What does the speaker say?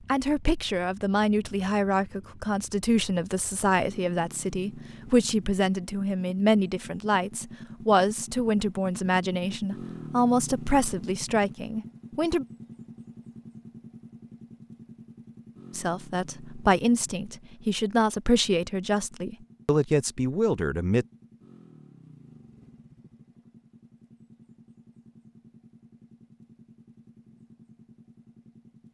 and her picture of the minutely hierarchical constitution of the society of that city, which she presented to him in many different lights, was, to Winterbourne's imagination, almost oppressively striking. That, by instinct, he should not appreciate her justly. It gets bewildered amid